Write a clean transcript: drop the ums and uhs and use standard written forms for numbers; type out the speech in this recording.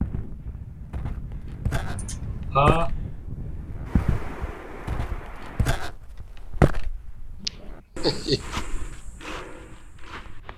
(no speech)